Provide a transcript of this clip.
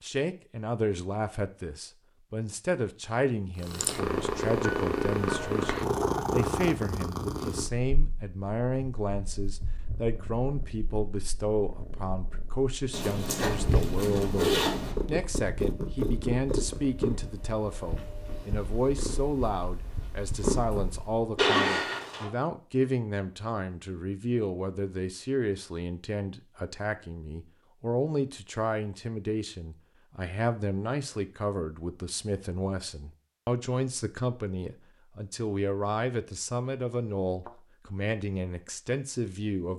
Sheikh and others laugh at this, but instead of chiding him for his tragical demonstration, they favor him with the same admiring glances that grown people bestow upon precocious youngsters the world over. Next second, he began to speak into the telephone in a voice so loud as to silence all the comments, without giving them time to reveal whether they seriously intend attacking me or only to try intimidation. I have them nicely covered with the Smith & Wesson. Now joins the company until we arrive at the summit of a knoll commanding an extensive view of